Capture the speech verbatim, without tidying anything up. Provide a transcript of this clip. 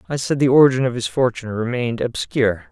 I said the origin of his fortune remained obscure.